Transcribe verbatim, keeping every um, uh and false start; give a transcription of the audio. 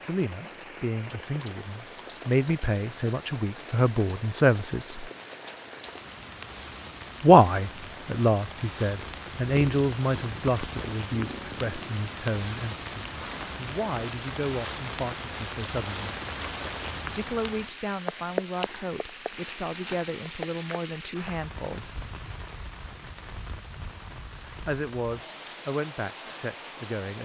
Selina, being a single woman, made me pay so much a week for her board and services. "Why?" at last he said, and angels might have blushed at the rebuke expressed in his tone and emphasis. "Why did you go off from Barchester so suddenly?" Nicolo reached down the finely wrought coat, which fell together into little more than two handfuls. As it was, I went back to set the going